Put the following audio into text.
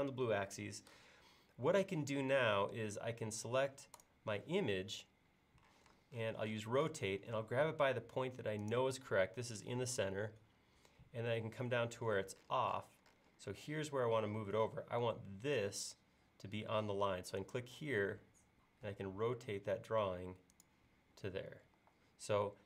on the blue axes. What I can do now is I can select my image, and I'll use rotate, and I'll grab it by the point that I know is correct. This is in the center. And then I can come down to where it's off. So here's where I want to move it over. I want this to be on the line. So I can click here, and I can rotate that drawing to there. So